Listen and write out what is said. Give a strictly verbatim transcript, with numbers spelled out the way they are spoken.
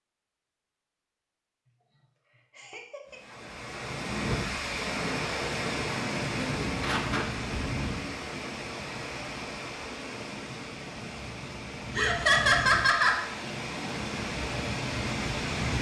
(no speech)